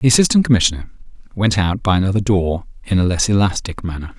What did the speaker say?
The Assistant Commissioner went out by another door in a less elastic manner.